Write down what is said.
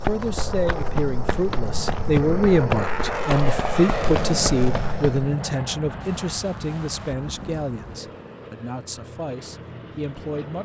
Further stay appearing fruitless, they were re-embarked, and the fleet put to sea with an intention of intercepting the Spanish galleons; but not suffice, he employed much